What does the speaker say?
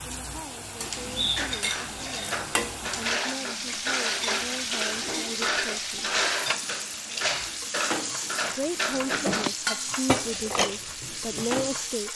Great home fitness have proved ridiculous, but no escape